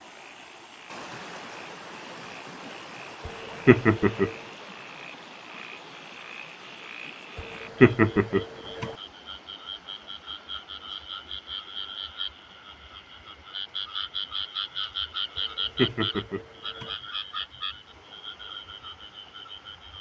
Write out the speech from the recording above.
(no speech)